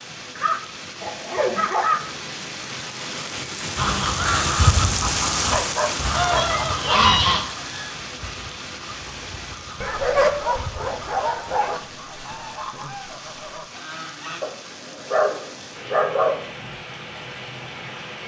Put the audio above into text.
(no speech)